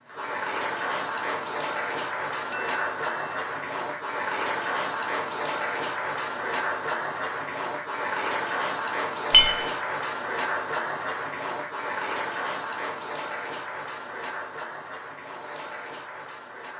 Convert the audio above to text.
(no speech)